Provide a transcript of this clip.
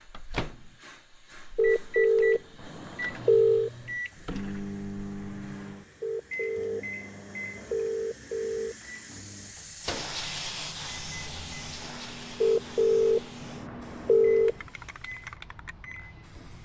(no speech)